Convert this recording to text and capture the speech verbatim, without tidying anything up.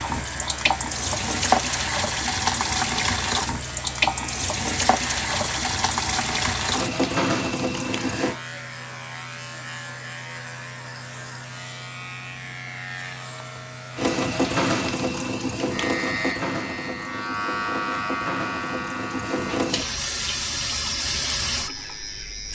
(no speech)